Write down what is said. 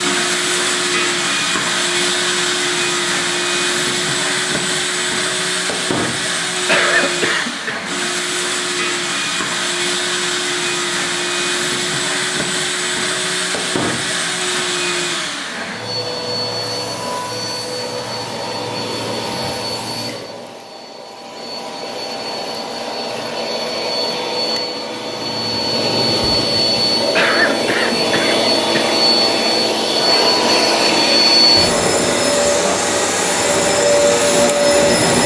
(no speech)